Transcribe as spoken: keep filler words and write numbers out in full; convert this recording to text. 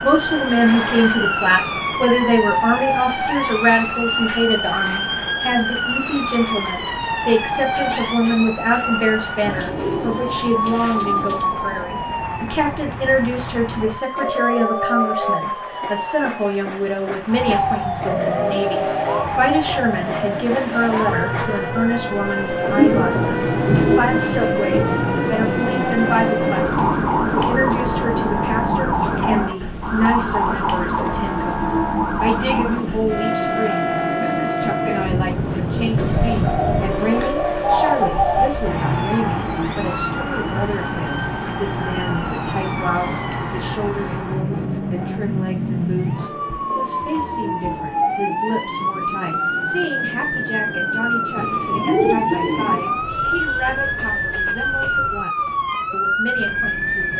Most of the men who came to the flat, whether they were army officers or radicals who hated the army, had the easy gentleness, the acceptance of women without embarrassed banter, for which she had longed in Gopher Prairie. The captain introduced her to the secretary of a congressman, a cynical young widow with many acquaintances in the Navy. Vida Sherman had given her a letter to an earnest woman with eyeglasses, plaid silk waist, and a belief in Bible classes, who introduced her to the pastor and the nicer members of Tincomb. "I dig a new hole each spring. Missus Chuck and I like a change of scene. And Raymie?" Surely this was not Raymie, but a sterner brother of his, this man with the tight blouse, the shoulder emblems, the trim legs and boots. His face seemed different, his lips more tight. Seeing Happy Jack and Johnny Chuck sitting up side by side, Peter Rabbit caught the resemblance at once. With many acquaintances